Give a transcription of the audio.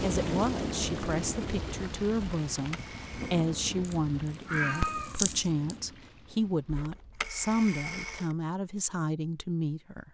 As it was, she pressed the picture to her bosom as she wondered if, perchance, he would not some day come out of his hiding to meet her.